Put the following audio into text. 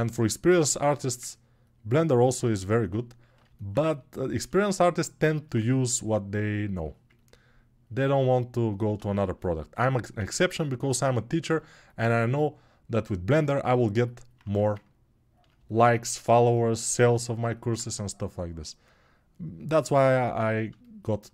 And for experienced artists, Blender also is very good, but experienced artists tend to use what they know. They don't want to go to another product. I'm an exception because I'm a teacher and I know that with Blender I will get more likes, followers, sales of my courses and stuff like this. That's why I got